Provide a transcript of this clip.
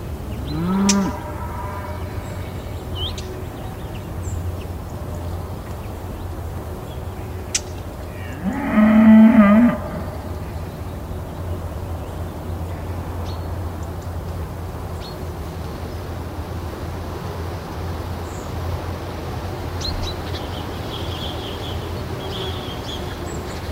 (no speech)